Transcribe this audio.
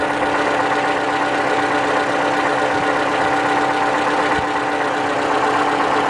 (no speech)